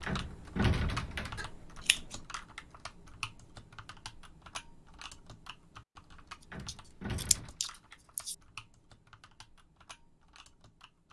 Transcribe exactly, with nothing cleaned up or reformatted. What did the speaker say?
(no speech)